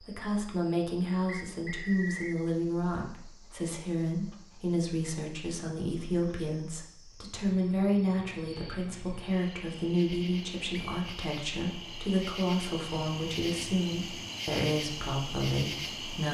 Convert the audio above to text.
The customer making houses and tombs in the living rock, says Heron in his researches on the Ethiopians, determined very naturally the principal character of the Nubian Egyptian architecture to the colossal form which it assumed. There is probably